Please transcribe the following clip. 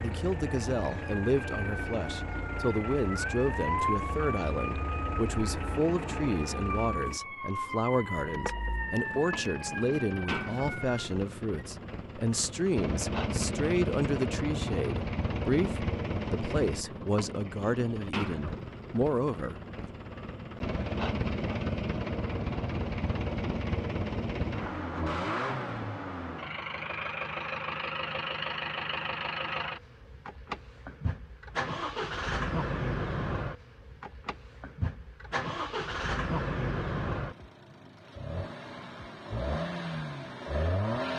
They killed the gazelle and lived on her flesh, till the winds drove them to a third island, which was full of trees and waters, and flower gardens, and orchards laden with all fashion of fruits, and streams strayed under the tree shade. Brief, the place was a Garden of Eden. Moreover,